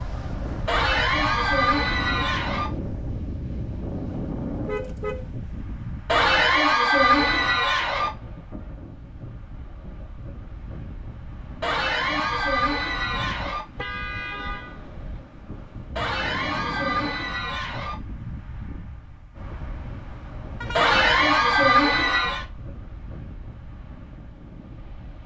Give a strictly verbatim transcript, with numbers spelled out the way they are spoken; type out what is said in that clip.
(no speech)